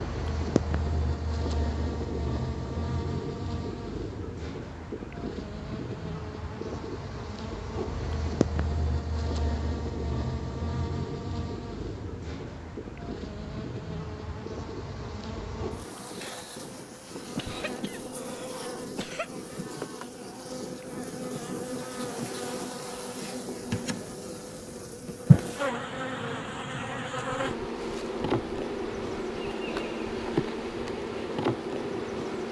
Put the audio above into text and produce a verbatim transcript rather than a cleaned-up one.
(no speech)